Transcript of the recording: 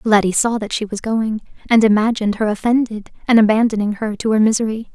Letty saw that she was going, and imagined her offended and abandoning her to her misery.